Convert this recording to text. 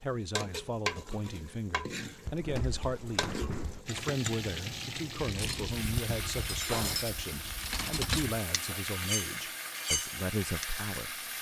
Harry's eyes followed the pointing finger, and again his heart leaped. His friends were there, the two colonels for whom he had such a strong affection, and the two lads of his own age. As letters of power.